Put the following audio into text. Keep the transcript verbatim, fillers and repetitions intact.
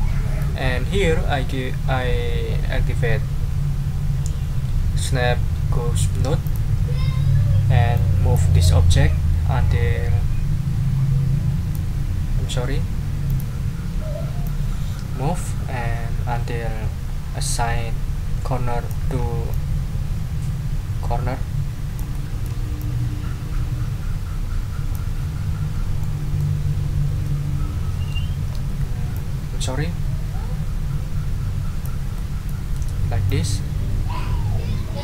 and here I give I activate snap ghost node and move this object until I'm sorry move and until assign corner to corner. I'm sorry like this.